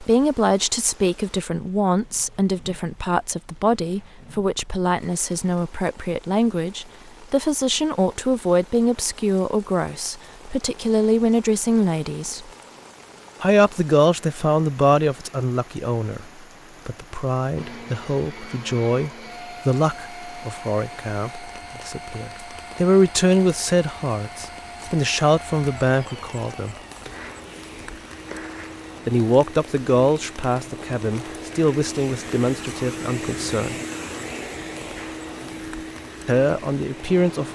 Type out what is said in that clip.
Being obliged to speak of different wants and of different parts of the body, for which politeness has no appropriate language, the physician ought to avoid being obscure or gross, particularly when addressing ladies. High up the gulch they found the body of its unlucky owner, but the pride, the hope, the joy, the luck of Roaring Camp disappeared. They were returning with sad hearts, when the shout from the bank recalled them. Then he walked up the gulch past the cabin, still whistling with demonstrative unconcern. There, on the appearance of